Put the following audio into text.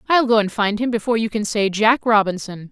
I'll go and find him before you can say Jack Robinson.